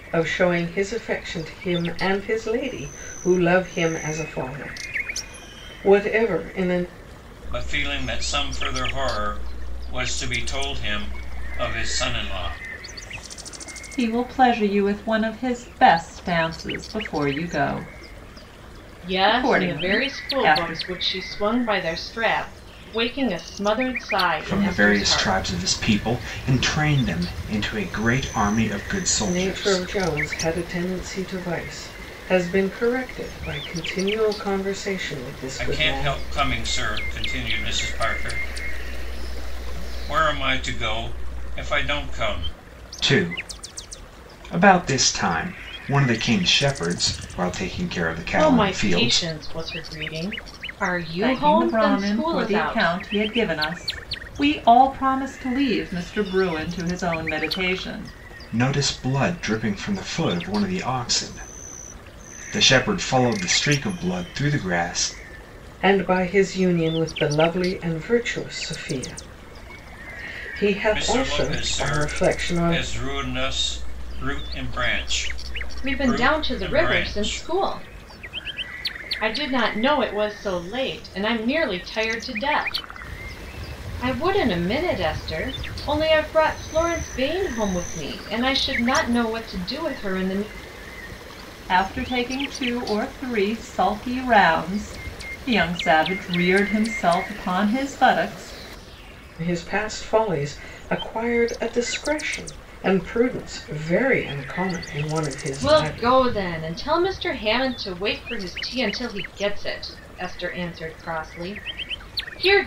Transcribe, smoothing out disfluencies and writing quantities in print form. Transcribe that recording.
of showing his affection to him and his lady, who love him as a father. Whatever but feeling that some further horror was to be told him of his son-in-law. He will pleasure you with one of his best dances before you go. Yes, and the very schoolbooks which she swung by their strap, waking a smothered sigh from the various tribes of his people, and trained them into a great army of good soldiers. The nature of Jones had a tendency to vice, has been corrected by continual conversation with this good man. I can't help coming, sir, continued Mrs. Parker. Where am I to go if I don't come? 2. About this time, one of the king's shepherds, while taking care of the cattle in the fields... Patience, was her greeting. Are you home? The Brahmin for the account he had given us. We all promised to leave Mr. Bruin to his own meditation. Noticed blood dripping from the foot of one of the oxen. The shepherd followed the streak of blood through the grass, and by his union with the lovely and virtuous Sophia, he hath Mr. also Lopez, a reflection on has ruined us root and branch. We've been down to the river since school. I did not know it was so late, and I'm nearly tired to death. I would in a minute, Esther, only I've brought Florence Vane home with me, and I should not know what to do with her in the... After taking 2 or 3 sulky rounds, the young savage reared himself upon his buttocks. His past follies acquired a discretion and prudence very uncommon in one of his... Well, go then, and tell Mr. Hammond to wait for his tea until he gets it, Esther answered crossly. Here,